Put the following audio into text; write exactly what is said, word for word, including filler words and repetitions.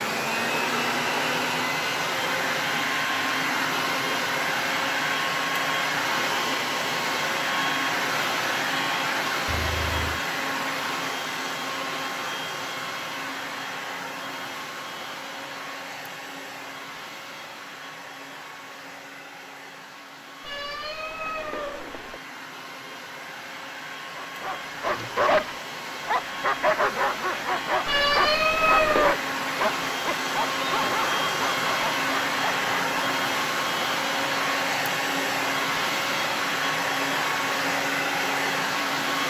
(no speech)